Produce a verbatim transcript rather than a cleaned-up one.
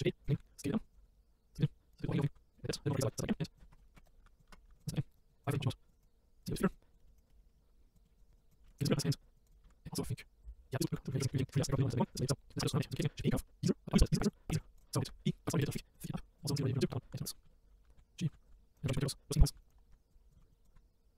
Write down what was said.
(no speech)